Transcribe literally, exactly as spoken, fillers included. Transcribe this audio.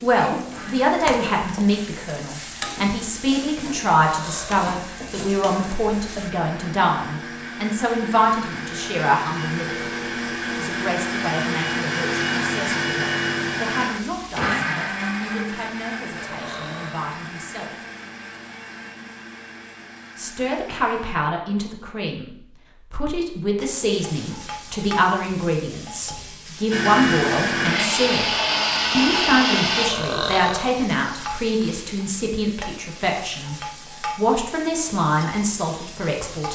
Well, the other day we happened to meet the Colonel, and he speedily contrived to discover that we were on the point of going to dine, and so invited me to share our humble meal. It was a graceful way of making a breach of necessity, for had he not done so, he would have had no hesitation in inviting himself. Stir the curry powder into the cream. Put it with the seasoning to the other ingredients. Give one boil and serve. If found in a fishery, they are taken out previous to incipient putrefaction, washed from their slime and salted for exportation.